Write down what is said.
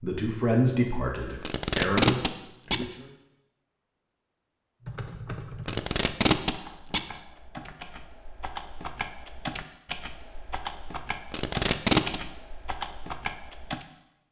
The two friends departed, never to return.